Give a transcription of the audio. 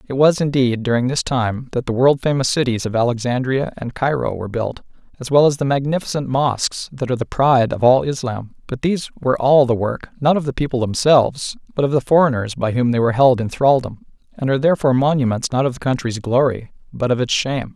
It was indeed during this time that the world-famous cities of Alexandria and Cairo were built, as well as the magnificent mosques that are the pride of all Islam. But these were all the work, not of the people themselves, but of the foreigners by whom they were held in thraldom, and are therefore monuments not of the country's glory, but of its shame.